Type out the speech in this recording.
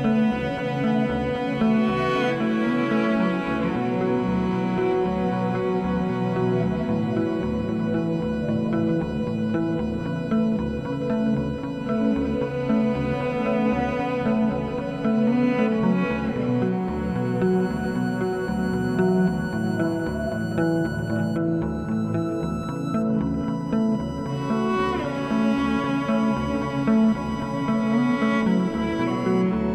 (no speech)